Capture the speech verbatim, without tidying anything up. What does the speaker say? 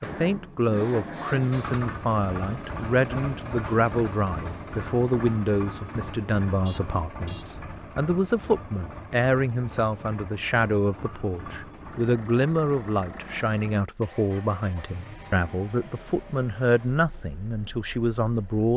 A faint glow of crimson firelight reddened the gravel drive before the windows of Mr. Dunbar's apartments, and there was a footman airing himself under the shadow of the porch, with a glimmer of light shining out of the hall behind him. Gravel that the footman heard nothing until she was on the broad